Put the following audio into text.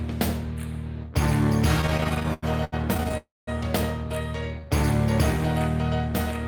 (no speech)